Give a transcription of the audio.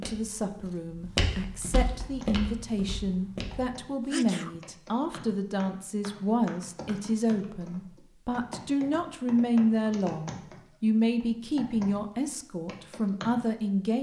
to the supper room. Accept the invitation that will be made after the dances whilst it is open. But do not remain there long. You may be keeping your escort from other engagements.